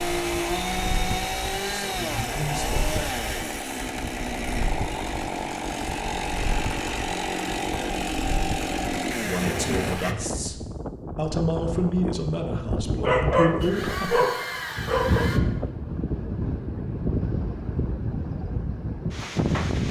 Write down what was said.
Arrests. About a mile from me is a manor house belonging to an old couple.